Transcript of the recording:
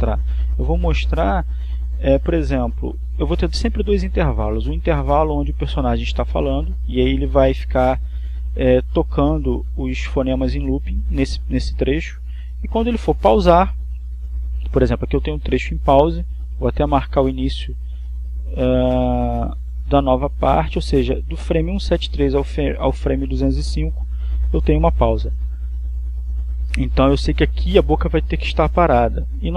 mostrar? Eu vou mostrar, por exemplo, eu vou ter sempre dois intervalos. Um intervalo onde o personagem está falando, e aí ele vai ficar tocando os fonemas em looping nesse trecho. E quando ele for pausar, por exemplo, aqui eu tenho um trecho em pause, vou até marcar o início da nova parte, ou seja, do frame 173 ao frame 205, eu tenho uma pausa. Então eu sei que aqui a boca vai ter que estar parada. E